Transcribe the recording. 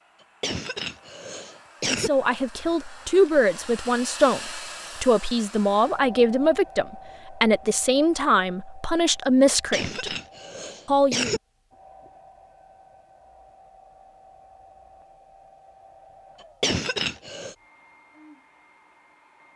So I have killed 2 birds with 1 stone. To appease the mob, I gave them a victim, and at the same time punished a miscreant. Call you.